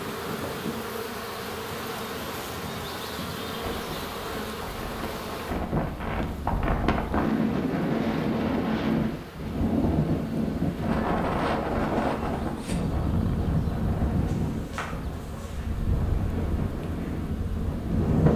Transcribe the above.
(no speech)